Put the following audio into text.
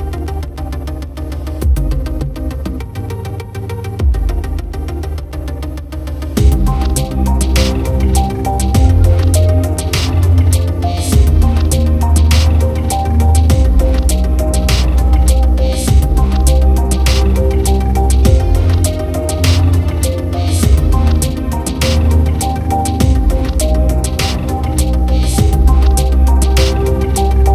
(no speech)